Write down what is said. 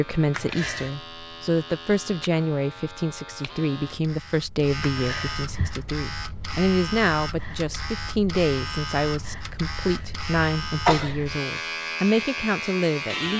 commenced at Easter, so that the 1st of January 1563 became the first day of the year 1563, and it is now but just 15 days since I was complete 9 and 30 years old. I make account to live at least